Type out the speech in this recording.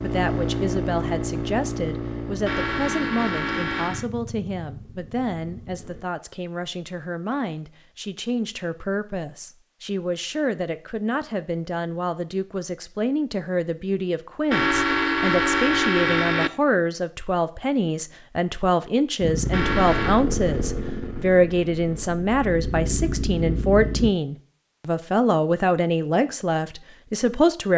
But that which Isabel had suggested was at the present moment impossible to him. But then, as the thoughts came rushing to her mind, she changed her purpose. She was sure that it could not have been done while the Duke was explaining to her the beauty of quints, and expatiating on the horrors of 12 pennies, and 12 inches, and 12 ounces, variegated in some matters by 16 and 14. If a fellow without any legs left is supposed to